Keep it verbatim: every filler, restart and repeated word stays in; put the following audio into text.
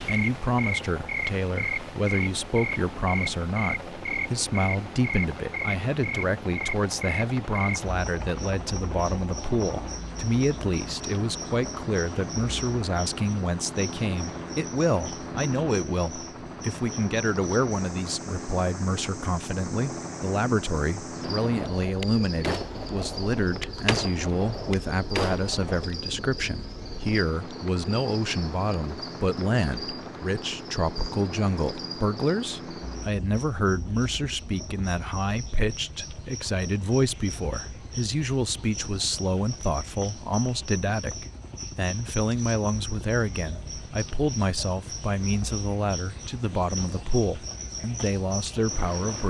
And you promised her, Taylor, whether you spoke your promise or not. His smile deepened a bit. I headed directly towards the heavy bronze ladder that led to the bottom of the pool. To me at least, it was quite clear that Mercer was asking whence they came. It will. I know it will. If we can get her to wear one of these, replied Mercer confidently. The laboratory, brilliantly illuminated, was littered, as usual, with apparatus of every description. Here was no ocean bottom, but land, rich tropical jungle. Burglars? I had never heard Mercer speak in that high-pitched, excited voice before. His usual speech was slow and thoughtful, almost didactic. Then, filling my lungs with air again, I pulled myself, by means of the ladder, to the bottom of the pool, and they lost their power of breathing.